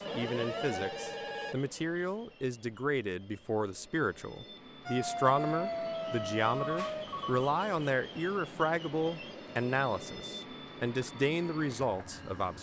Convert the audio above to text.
even in physics. The material is degraded before the spiritual. The astronomer, the geometer, rely on their irrefragable analysis and disdain the results of observation.